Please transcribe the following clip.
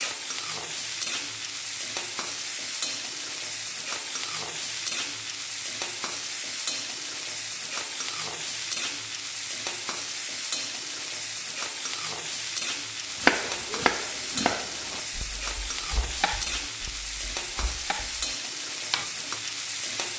(no speech)